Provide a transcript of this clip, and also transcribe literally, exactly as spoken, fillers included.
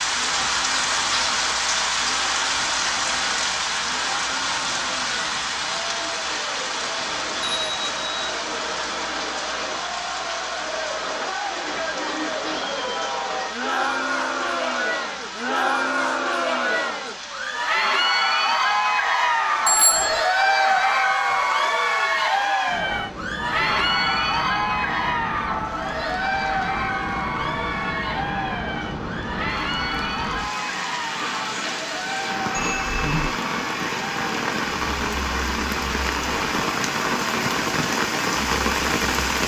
(no speech)